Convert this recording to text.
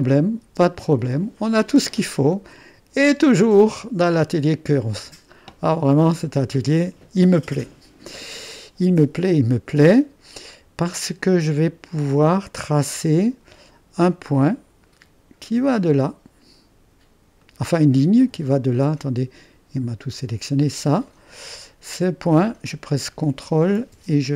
Pas de problème, on a tout ce qu'il faut. Et toujours dans l'atelier Queuros. Ah, vraiment, cet atelier, il me plaît. Il me plaît, parce que je vais pouvoir tracer un point qui va de là. Enfin, une ligne qui va de là. Attendez, il m'a tout sélectionné, ça. Ce point, je presse CTRL et je